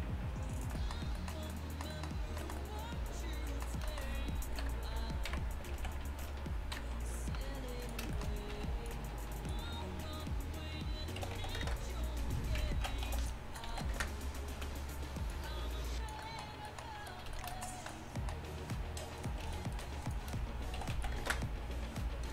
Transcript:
(no speech)